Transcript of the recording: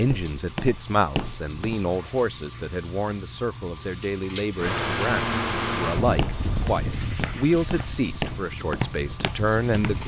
engines at pits' mouths, and lean old horses that had worn the circle of their daily labor into the ground, were alike quiet. Wheels had ceased for a short space to turn, and the